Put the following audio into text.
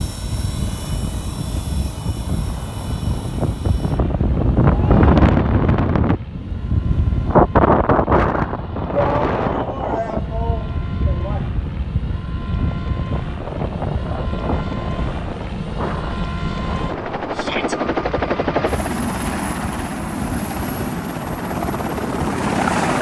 (no speech)